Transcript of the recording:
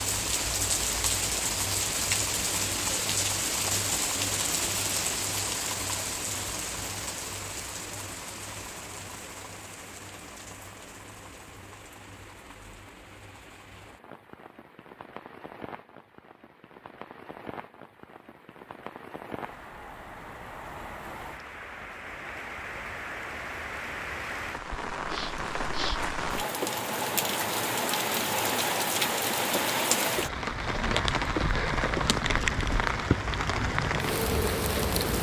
(no speech)